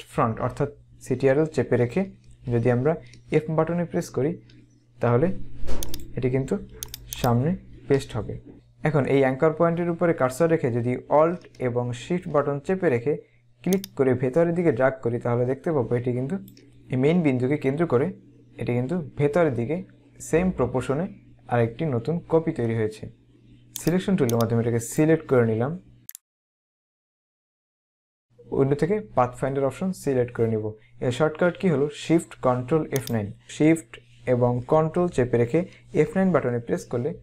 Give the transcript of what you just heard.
Front অর্থাৎ CTRL চেপে রেখে যদি আমরা F বাটনে প্রেস করি তাহলে এটি কিন্তু সামনে পেস্ট হবে। এখন এই অ্যাঙ্কার পয়েন্টের উপরে কার্সর রেখে যদি অল্ট এবং শিফট বাটন চেপে রেখে ক্লিক করে ভেতরের দিকে ড্র্যাগ করি তাহলে দেখতে পাবো এটি কিন্তু এই মেইন বিন্দুকে কেন্দ্র করে এটি কিন্তু ভেতরের দিকে সেম প্রপোর্শনে আরেকটি নতুন কপি তৈরি হয়েছে। সিলেকশন টুলের মাধ্যমে এটাকে সিলেক্ট করে নিলাম। উইন্ডো থেকে পাথফাইন্ডার অপশন সিলেক্ট করে নিব। এর শর্টকাট কি হলো শিফট কন্ট্রোল F9। শিফট এবং কন্ট্রোল চেপে রেখে F9 বাটনে প্রেস করলে